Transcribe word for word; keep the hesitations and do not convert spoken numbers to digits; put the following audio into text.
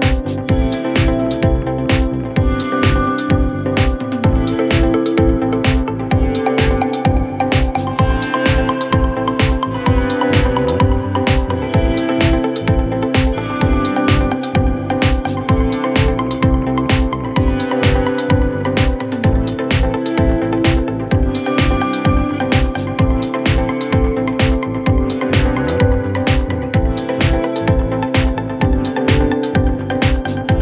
(no speech)